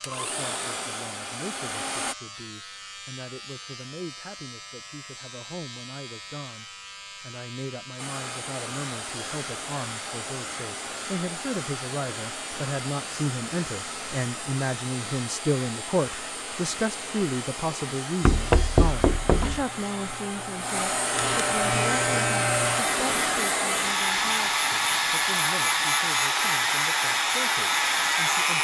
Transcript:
that I felt was the love most of us should be, and that it was for the maid's happiness that she should have a home when I was gone, and I made up my mind without a murmur to help at arms for her sake. They had heard of his arrival, but had not seen him enter, and, imagining him still in the court, discussed freely the possible reason of his calling. Bishop now was seeing him here, but when he left him, his best face was in the house. But in a minute, he heard her coming from the front staircase, and she